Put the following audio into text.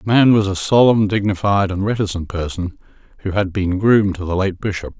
Man was a solemn, dignified and reticent person who had been groom to the late bishop.